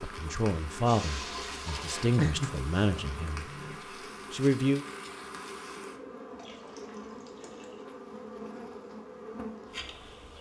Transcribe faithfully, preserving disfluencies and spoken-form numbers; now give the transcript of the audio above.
controlling father was distinguished from managing him. She reviewed